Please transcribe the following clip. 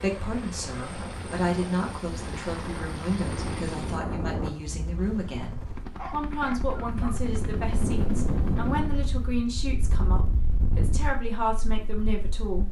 Beg pardon, sir, but I did not close the trophy room windows because I thought you might be using the room again. One plants what one considers the best seeds, and when the little green shoots come up, it's terribly hard to make them live at all.